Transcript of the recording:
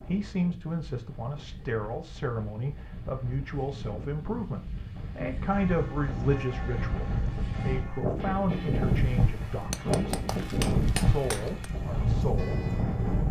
He seems to insist upon a sterile ceremony of mutual self-improvement, a kind of religious ritual, a profound interchange of doctrines, soul,